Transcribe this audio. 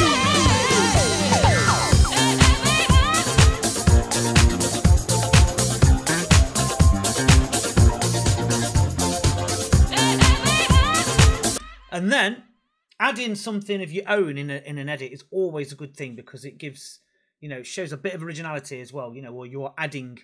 And then adding something of your own in an edit is always a good thing, because it gives, you know, shows a bit of originality as well, you know, or you're adding